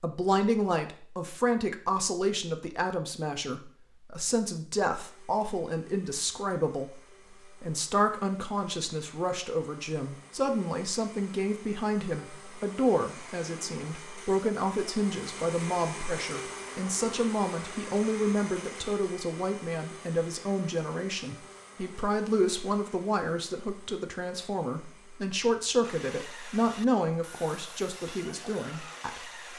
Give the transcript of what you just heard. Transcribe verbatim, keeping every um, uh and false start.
A blinding light, a frantic oscillation of the atom smasher, a sense of death, awful and indescribable, and stark unconsciousness rushed over Jim. Suddenly, something gave behind him, a door, as it seemed, broken off its hinges by the mob pressure. In such a moment, he only remembered that Toto was a white man and of his own generation. He pried loose one of the wires that hooked to the transformer and short-circuited it, not knowing, of course, just what he was doing.